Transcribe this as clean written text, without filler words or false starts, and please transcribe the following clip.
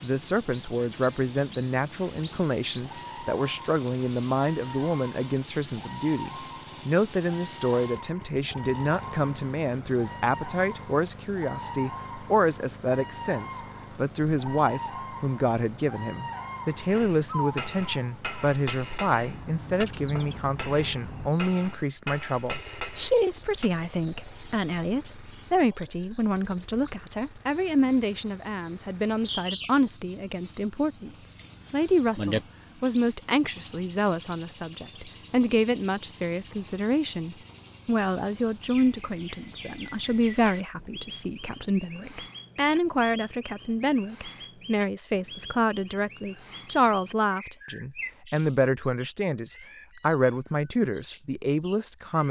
The serpent's words represent the natural inclinations that were struggling in the mind of the woman against her sense of duty. Note that in this story the temptation did not come to man through his appetite or his curiosity or his aesthetic sense, but through his wife, whom God had given him. The tailor listened with attention, but his reply, instead of giving me consolation, only increased my trouble. She is pretty, I think, Anne Elliot. Very pretty when one comes to look at her. Every emendation of Anne's had been on the side of honesty against importance. Lady Russell was most anxiously zealous on the subject, and gave it much serious consideration. Well, as your joint acquaintance, then, I shall be very happy to see Captain Benwick. Anne inquired after Captain Benwick. Mary's face was clouded directly. Charles laughed. And the better to understand it, I read with my tutors the ablest comment